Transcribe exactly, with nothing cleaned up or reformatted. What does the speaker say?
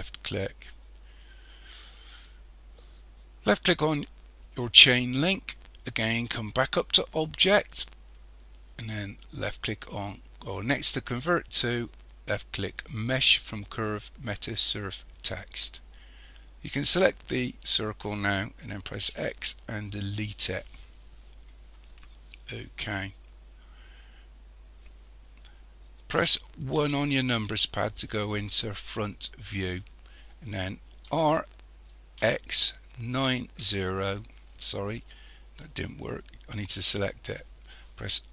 left click. Left click on your chain link, again come back up to object and then left click on, or next to convert to, left click mesh from curve meta surf text. You can select the circle now and then press X and delete it. Okay. Press one on your numbers pad to go into front view and then R X ninety, sorry that didn't work, I need to select it, press